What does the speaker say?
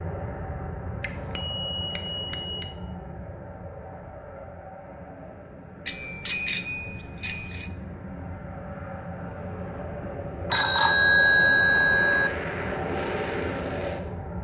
(no speech)